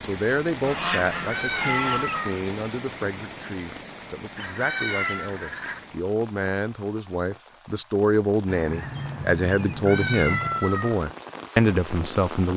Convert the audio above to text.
So there they both sat, like a king and a queen, under the fragrant tree that looked exactly like an elder. The old man told his wife the story of old Nanny, as it had been told to him when a boy. Ended of himself in the